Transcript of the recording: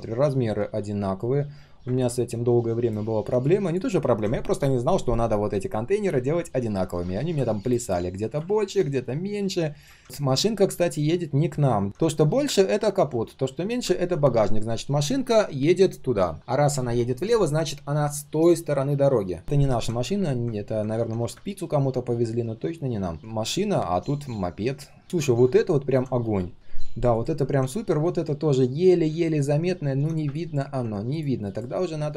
Размеры одинаковые. У меня с этим долгое время была проблема. Не то, что проблема, я просто не знал, что надо вот эти контейнеры делать одинаковыми. Они мне там плясали. Где-то больше, где-то меньше. Машинка, кстати, едет не к нам. То, что больше, это капот. То, что меньше, это багажник. Значит, машинка едет туда. А раз она едет влево, значит, она с той стороны дороги. Это не наша машина. Это, наверное, может, пиццу кому-то повезли, но точно не нам. Машина, а тут мопед. Слушай, вот это вот прям огонь. Да, вот это прям супер, вот это тоже еле-еле заметное, ну не видно оно, не видно, тогда уже надо